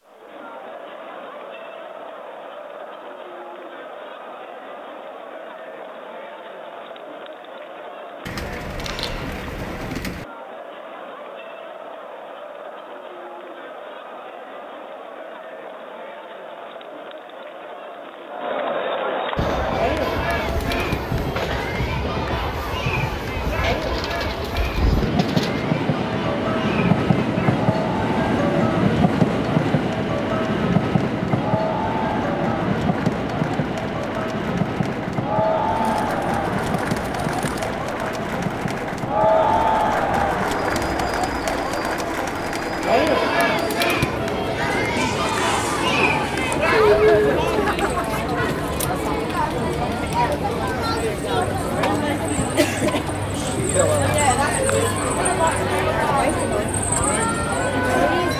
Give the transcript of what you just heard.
(no speech)